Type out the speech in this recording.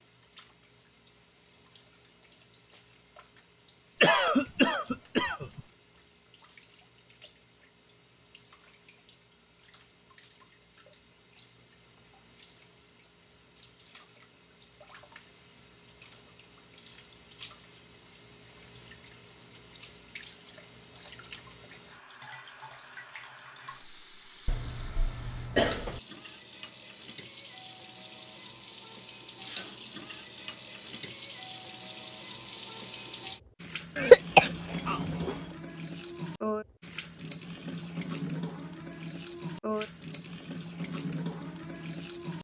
Oh, oh,